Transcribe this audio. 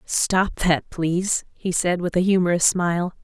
"Stop that, please," he said with a humorous smile.